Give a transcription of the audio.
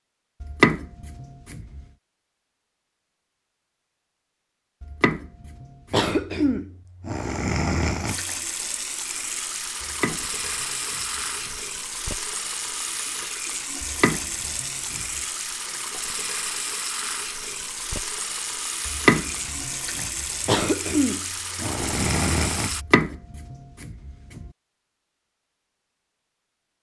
(no speech)